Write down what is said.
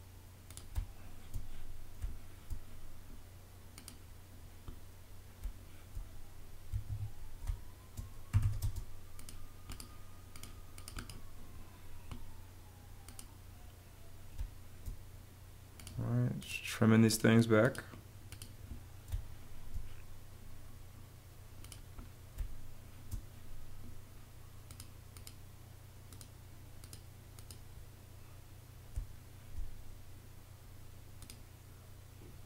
Alright, just trimming these things back.